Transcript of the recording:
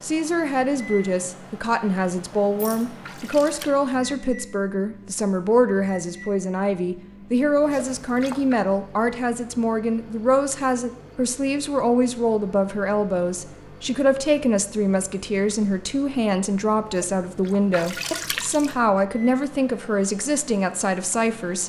Caesar had his Brutus, the cotton has its bollworm, the chorus girl has her Pittsburgher, the summer boarder has his poison ivy, the hero has his Carnegie medal, art has its Morgan, the rose has her sleeves were always rolled above her elbows. She could have taken us 3 musketeers in her 2 hands and dropped us out of the window. Somehow I could never think of her as existing outside of ciphers.